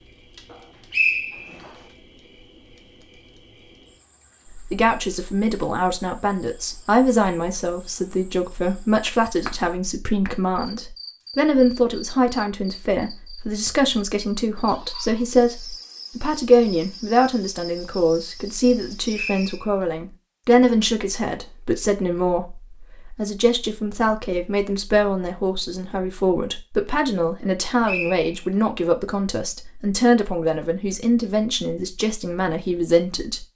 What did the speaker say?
The Gauchos are formidable out-and-out bandits. I resign myself, said the geographer, much flattered at having supreme command. Glenarvan thought it was high time to interfere, for the discussion was getting too hot, so he said, the Patagonian, without understanding the cause, could see that the two friends were quarrelling. Glenarvan shook his head, but said no more, as a gesture from Thalcave made them spur on their horses and hurry forward. But Paganel, in a towering rage, would not give up the contest, and turned upon Glenarvan, whose intervention in this jesting manner he resented.